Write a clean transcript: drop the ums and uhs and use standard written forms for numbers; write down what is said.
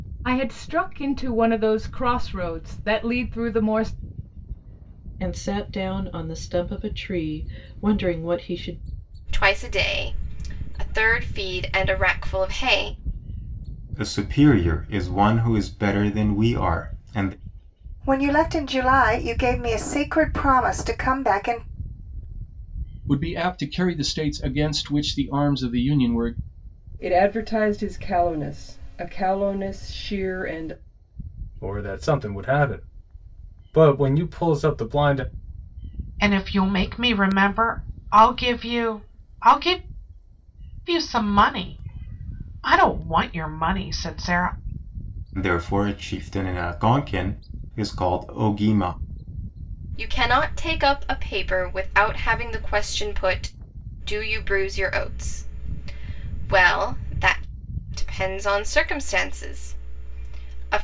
I had struck into one of those crossroads that lead through the moor, and sat down on the stump of a tree, wondering what he should do. Twice a day, a third feed, and a rack full of hay. The superior is one who is better than we are, and when you left in July, you gave me a sacred promise to come back and would be apt to carry the states against which the arms of the Union were. It advertised his callowness, a callowness sheer and or that something would happen. But when you pulls up the blind, and if you'll make me remember, I'll give you some money. I don't want your money, said Sarah. Therefore a chieftain in Algonquin is called Ogima. You cannot take up a paper without having the question put, do you bruise your oats? Well, that depends on circumstances.